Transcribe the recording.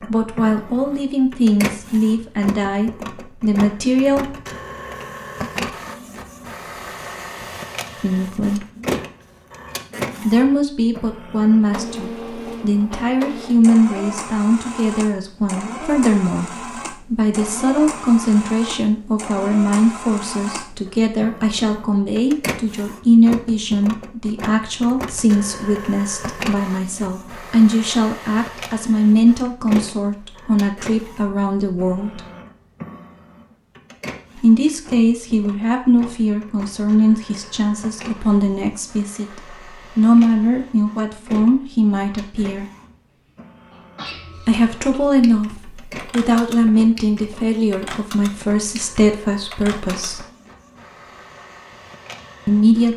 But while all living things live and die, the material there must be but one master, the entire human race bound together as one. Furthermore, by the subtle concentration of our mind forces together, I shall convey to your inner vision the actual scenes witnessed by myself, and you shall act as my mental consort on a trip around the world. In this case, he will have no fear concerning his chances upon the next visit, no matter in what form he might appear. I have trouble enough without lamenting the failure of my first steadfast purpose. Immediate